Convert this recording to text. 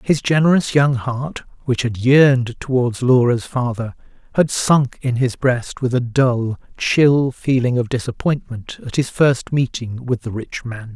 His generous young heart, which had yearned towards Laura's father, had sunk in his breast with a dull, chill feeling of disappointment at his first meeting with the rich man.